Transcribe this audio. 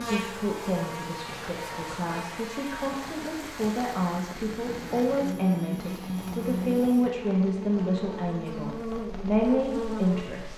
Difficult thing for this respectable class who see constantly before their eyes people always animated with a feeling which renders them little amiable, namely interest.